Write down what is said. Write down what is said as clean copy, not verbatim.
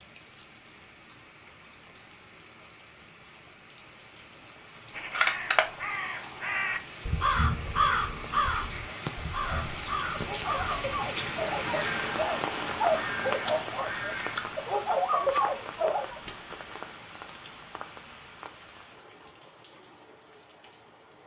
(no speech)